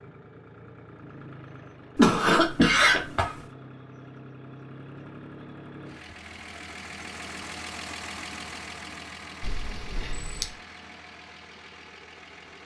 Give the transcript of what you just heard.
(no speech)